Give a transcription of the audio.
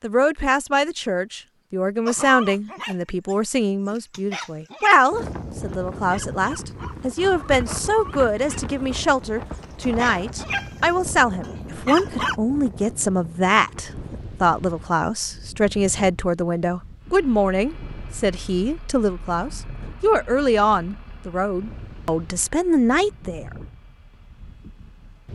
The road passed by the church. The organ was sounding, and the people were singing most beautifully. "Well," said Little Klaus at last, "as you have been so good as to give me shelter tonight, I will sell him." If one could only get some of that, thought Little Klaus, stretching his head toward the window. "Good morning," said he to Little Klaus. "You are early on the road. Oh, to spend the night there."